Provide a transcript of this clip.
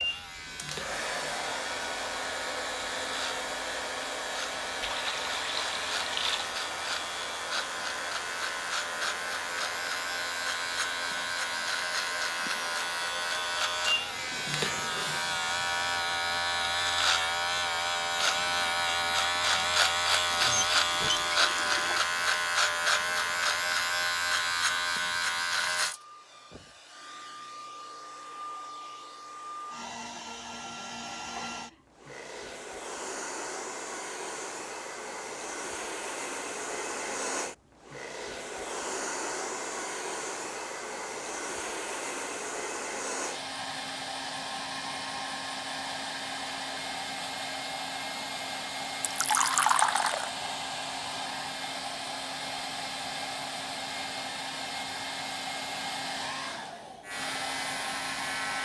(no speech)